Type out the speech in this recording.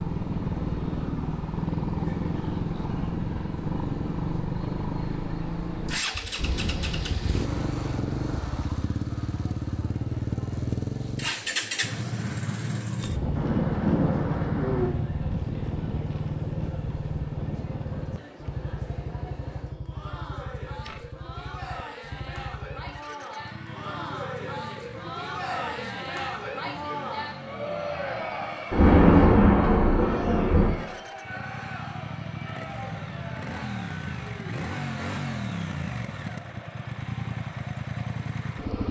(no speech)